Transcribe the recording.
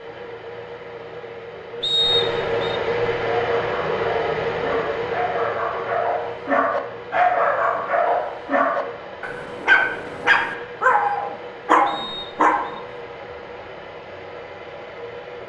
(no speech)